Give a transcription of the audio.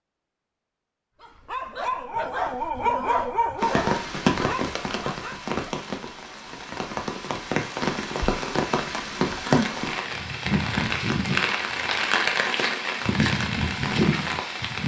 (no speech)